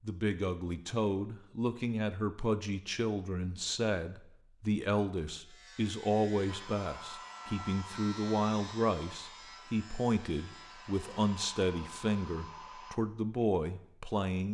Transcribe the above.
The big ugly toad, looking at her pudgy children, said, "The eldest is always best." Peeping through the wild rice, he pointed with unsteady finger toward the boy playing